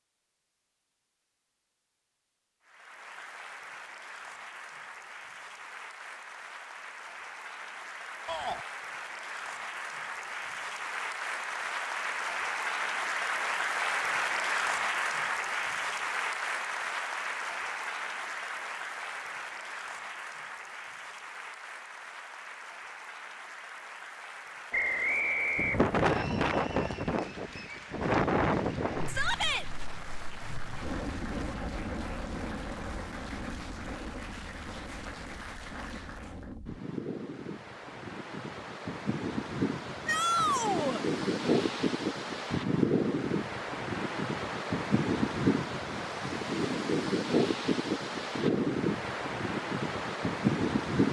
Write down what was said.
(no speech)